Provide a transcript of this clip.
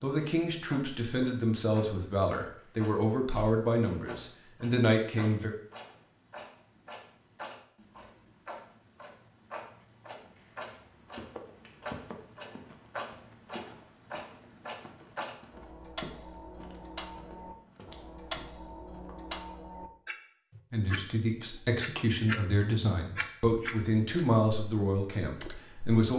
Though the king's troops defended themselves with valor, they were overpowered by numbers, and the night came to the execution of their designs. Approached within 2 miles of the royal camp, and was